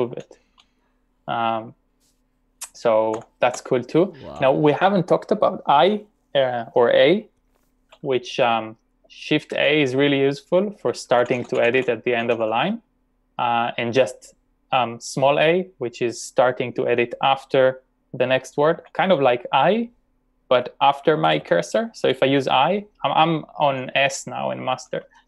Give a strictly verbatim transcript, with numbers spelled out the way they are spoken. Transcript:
it. Um, so that's cool too. Wow. Now we haven't talked about I uh, or A, which um, Shift A is really useful for starting to edit at the end of a line, uh, and just um, small a, which is starting to edit after the next word, kind of like I, but after my cursor. So if I use I, I'm, I'm on S now in master.